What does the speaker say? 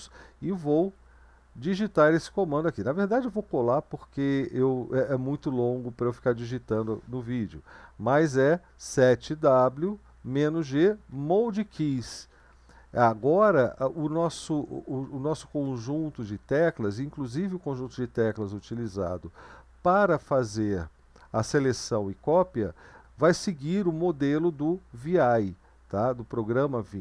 e vou digitar esse comando aqui. Na verdade eu vou colar porque é muito longo para eu ficar digitando no vídeo, mas é 7W-G mode keys. Agora o nosso conjunto de teclas, inclusive o conjunto de teclas utilizado para fazer a seleção e cópia, vai seguir o modelo do VI, tá? Do programa VI.